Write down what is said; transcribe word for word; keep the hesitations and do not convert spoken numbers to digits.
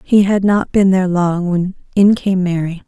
He had not been there long when in came Mary.